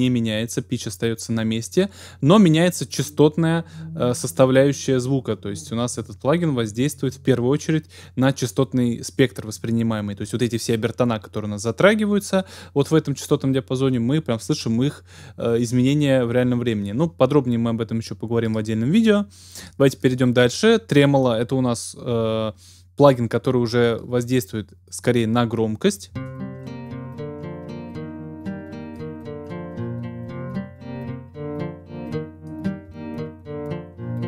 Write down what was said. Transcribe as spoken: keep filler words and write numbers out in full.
не меняется, питч остается на месте, но меняется частотная э, составляющая звука. То есть у нас этот плагин воздействует в первую очередь на частотный спектр воспринимаемый. То есть вот эти все обертона, которые у нас затрагиваются вот в этом частотном диапазоне, мы прям слышим их э, изменения в реальном времени. Ну, подробнее мы об этом еще поговорим в отдельном видео. Давайте перейдем дальше. Тремоло — это у нас э, плагин, который уже воздействует скорее на громкость.